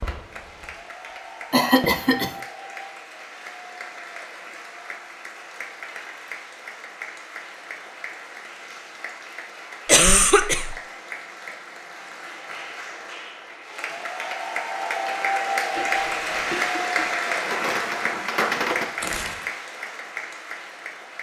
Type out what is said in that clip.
(no speech)